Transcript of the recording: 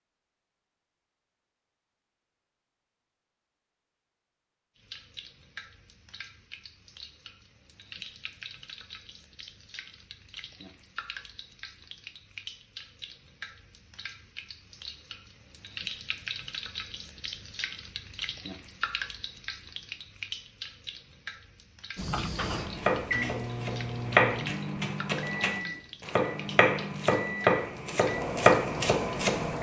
(no speech)